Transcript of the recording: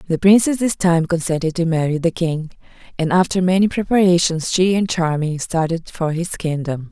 The princess this time consented to marry the king, and after many preparations she and Charming started for his kingdom.